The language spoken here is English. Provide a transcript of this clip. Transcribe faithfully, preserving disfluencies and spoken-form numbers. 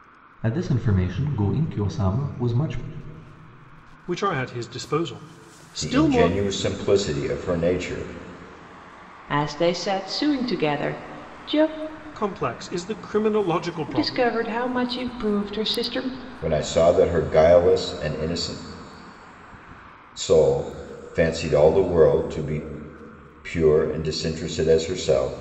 At this information, Go-In Kiyosama was much which are at his disposal. Still the ingenuous more... simplicity of her nature. As they sat sewing together, Jo complex is the criminological problem. Discovered how much improved her sister. When I saw that her guileless and innocent soul fancied all the world to be pure and disinterested as herself,